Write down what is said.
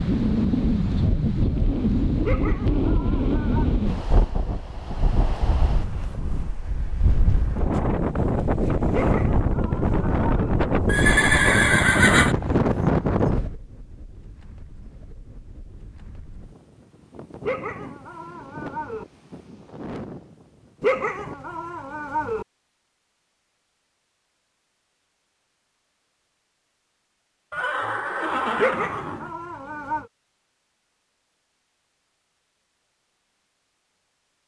(no speech)